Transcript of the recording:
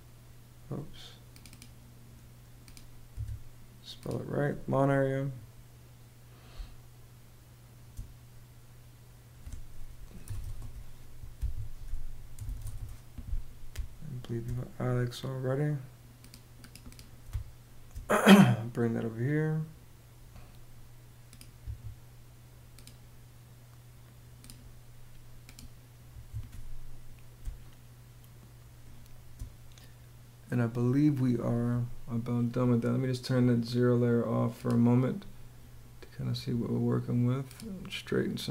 Oops. Spell it right. Monarium. I believe you got Alex already. Bring that over here. And I believe we are about done with that. Let me just turn that 0 layer off for a moment to kind of see what we're working with. Straighten some.